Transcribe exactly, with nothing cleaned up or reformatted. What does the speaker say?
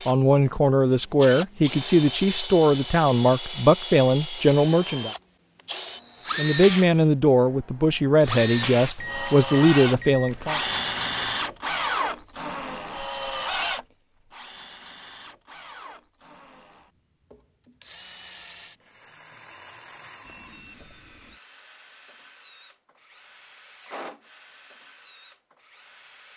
On one corner of the square, he could see the chief store of the town marked Buck Phelan General Merchandise. And the big man in the door with the bushy redhead, he guessed, was the leader of the Phelan clan.